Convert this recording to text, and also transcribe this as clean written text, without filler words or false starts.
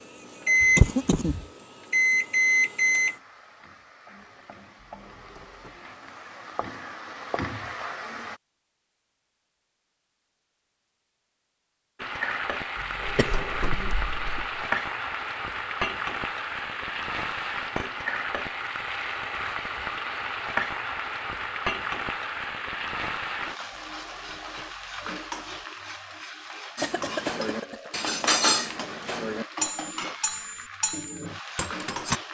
We're gonna, we're gonna